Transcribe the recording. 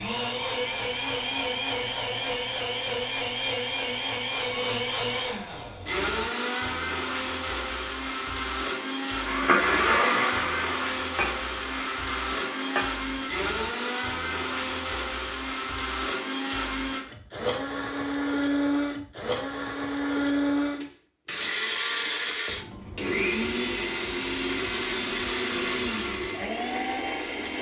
(no speech)